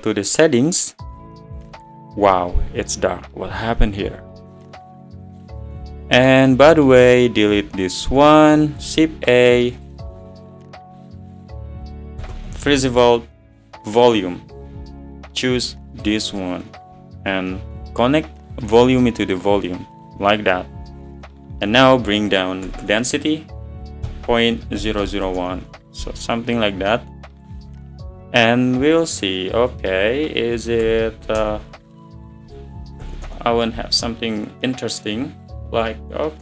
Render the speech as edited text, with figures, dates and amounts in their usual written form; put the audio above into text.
to the settings. Wow, it's dark. What happened here? And by the way, delete this one. Shift A. Visible volume. Choose this one and connect volume into the volume like that. And now bring down density 0.001, so something like that. And we'll see. Okay, is it I won't have something interesting like, okay.